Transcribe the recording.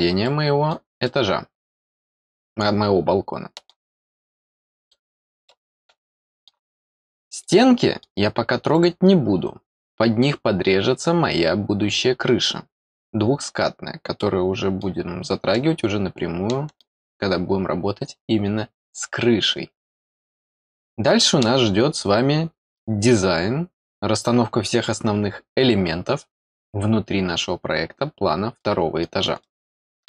моего этажа, моего балкона. Стенки я пока трогать не буду. Под них подрежется моя будущая крыша. Двухскатная, которую уже будем затрагивать уже напрямую, когда будем работать именно с крышей. Дальше у нас ждет с вами дизайн, расстановка всех основных элементов внутри нашего проекта плана второго этажа.